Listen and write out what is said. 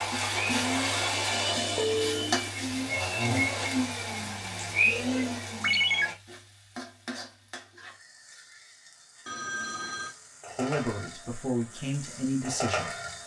Deliberate before we came to any decision.